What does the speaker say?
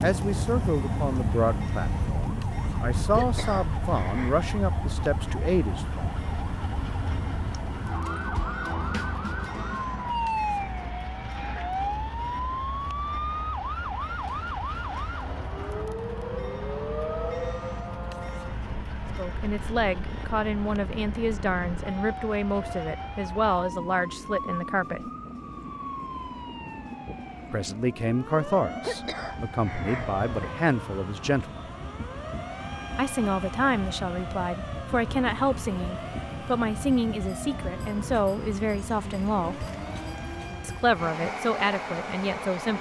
As we circled upon the broad platform, I saw Sab Khan rushing up the steps to aid his father. And its leg caught in one of Anthea's darns and ripped away most of it, as well as a large slit in the carpet. Presently came Cartharis, accompanied by but a handful of his gentlemen. I sing all the time, the shell replied, for I cannot help singing, but my singing is a secret, and so is very soft and low. It's clever of it, so adequate, and yet so simple.